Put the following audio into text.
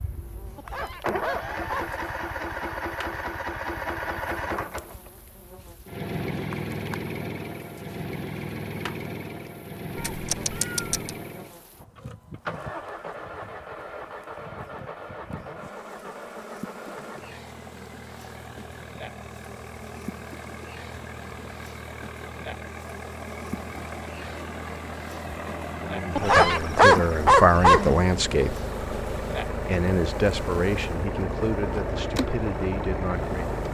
Firing at the landscape, and in his desperation he concluded that the stupidity did not create